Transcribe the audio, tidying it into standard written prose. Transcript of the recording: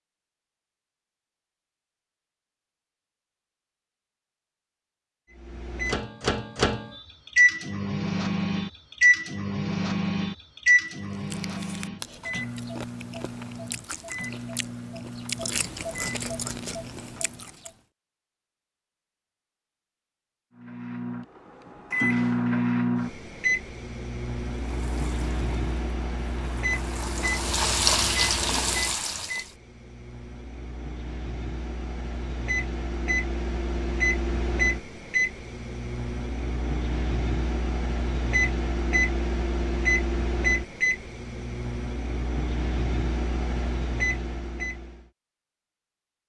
(no speech)